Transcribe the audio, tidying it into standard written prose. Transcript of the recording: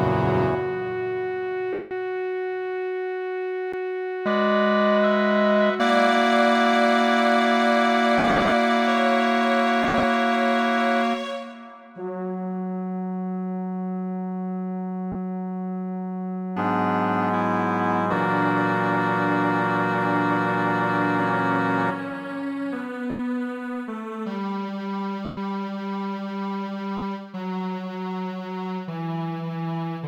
(no speech)